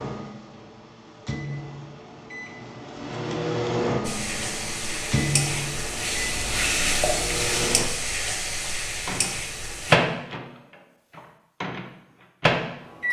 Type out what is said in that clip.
(no speech)